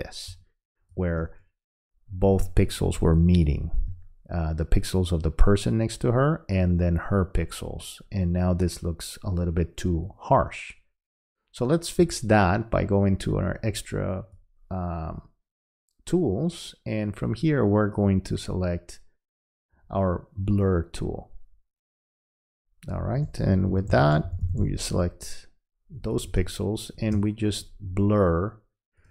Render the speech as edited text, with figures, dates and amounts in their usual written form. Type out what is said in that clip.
this, where both pixels were meeting, the pixels of the person next to her and then her pixels. And now this looks a little bit too harsh. So let's fix that by going to our extra tools, and from here we're going to select our blur tool. All right, and with that we select those pixels and we just blur